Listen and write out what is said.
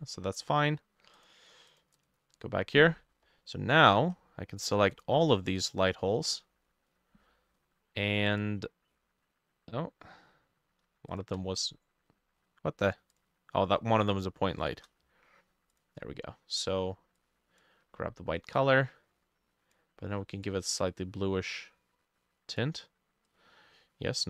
So that's fine. Go back here. So now I can select all of these light holes. And oh, one of them was what the? Oh, that one of them was a point light. There we go. So grab the white color, but now we can give it a slightly bluish tint. Yes,